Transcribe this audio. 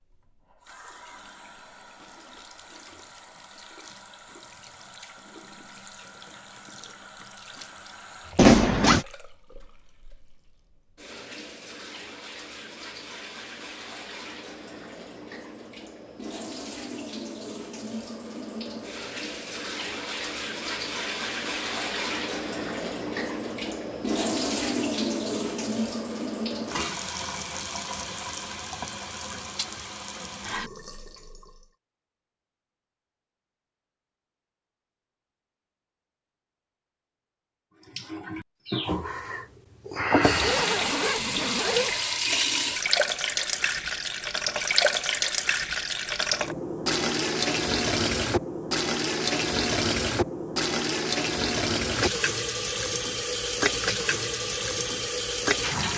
(no speech)